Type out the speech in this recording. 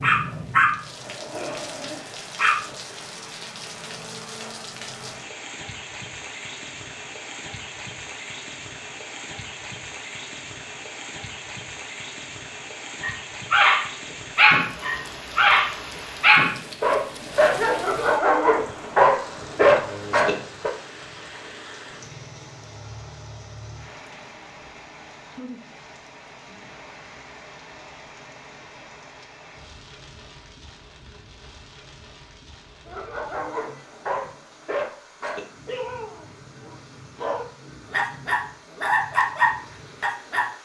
(no speech)